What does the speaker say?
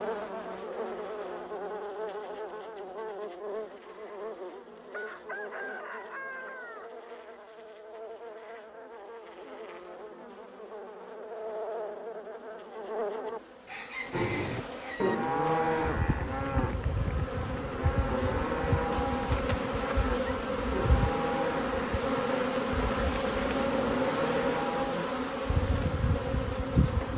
(no speech)